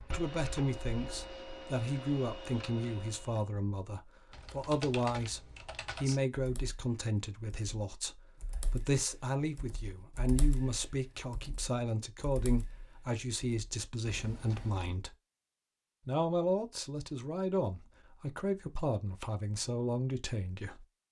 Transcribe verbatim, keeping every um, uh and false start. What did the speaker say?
Rebecca, methinks, that he grew up thinking you his father and mother, for otherwise he may grow discontented with his lot. But this I leave with you, and you must speak or keep silent according as you see his disposition and mind. Now, my lords, let us ride on. I crave your pardon for having so long detained you.